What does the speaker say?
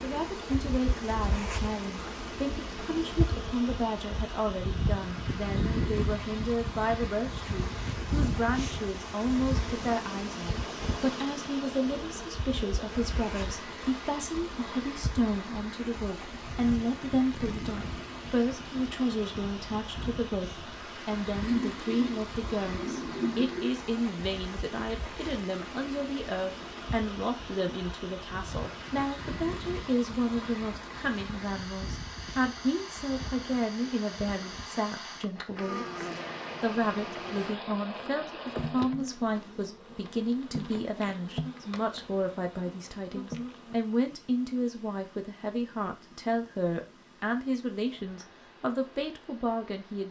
The rabbit went away glad and smiling, thinking punishment upon the badger had already begun. Then they were hindered by the birch tree, whose branches almost put their eyes out. But as he was a little suspicious of his brothers, he fastened a heavy stone on to the wood, and let them pull it off. First the treasures were attached to the rope, and then the three led the girls. "It is in vain that I have hidden them under the earth and locked them into the castle." Now the badger is one of the most cunning of animals, and he said again in a very sad, gentle voice. The rabbit, looking on, felt that the farmer's wife was beginning to be avenged, and was much horrified by these tidings, and went in to his wife with a heavy heart to tell her and his relations of the fateful bargain he had